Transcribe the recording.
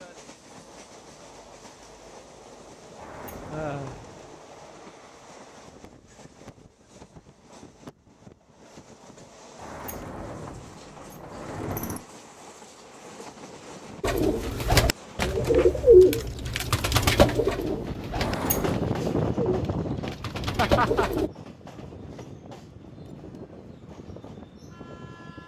(no speech)